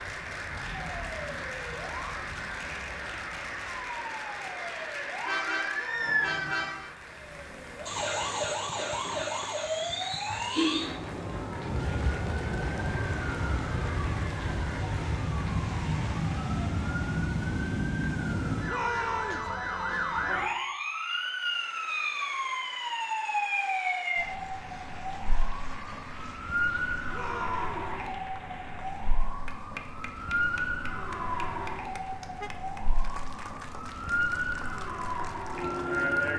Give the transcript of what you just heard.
(no speech)